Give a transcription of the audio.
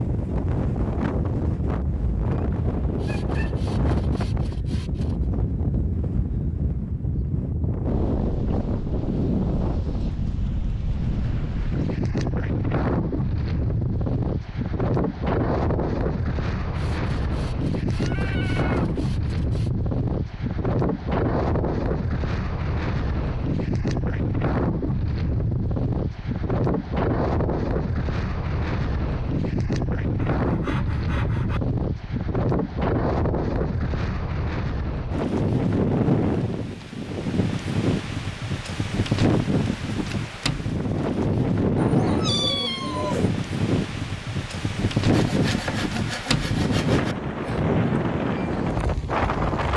(no speech)